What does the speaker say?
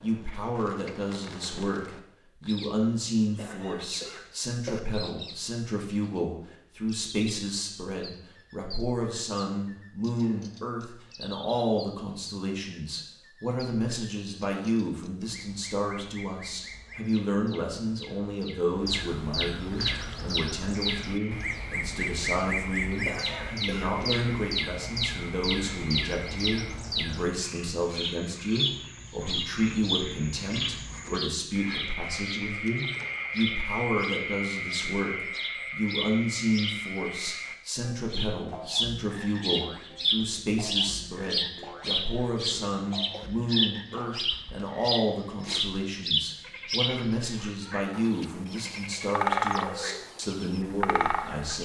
You power that does this work, you unseen force, centripetal, centrifugal, through spaces spread, rapport of sun, moon, earth, and all the constellations. What are the messages by you from distant stars to us? Have you learned lessons only of those who admired you, and were tender with you, and stood aside for you? Have you not learned great lessons from those who reject you, and brace themselves against you, or who treat you with contempt, or dispute the passage with you? You power that does this work, you unseen force, centripetal, centrifugal, through spaces spread, rapport of sun, moon, earth, and all the constellations. What are the messages by you from distant stars to us? So the new word I say.